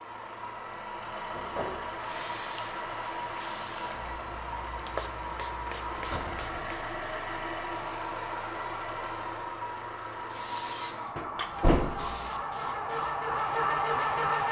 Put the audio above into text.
(no speech)